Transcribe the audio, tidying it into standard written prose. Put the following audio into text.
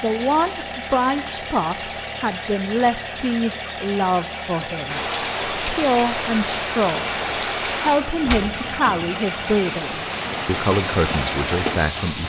The one bright spot had been Lefty's love for him, pure and strong, helping him to carry his burdens. The coloured curtains were draped back from